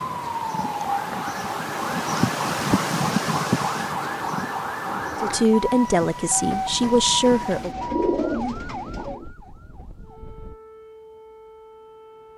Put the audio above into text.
Attitude and delicacy, she was sure her